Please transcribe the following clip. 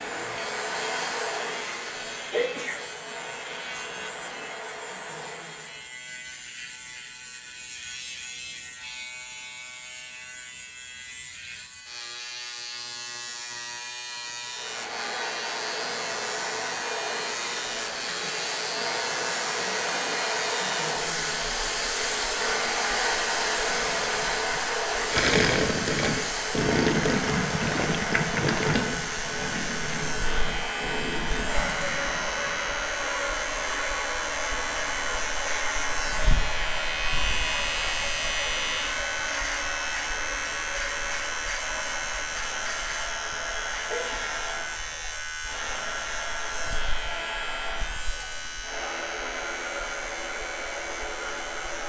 (no speech)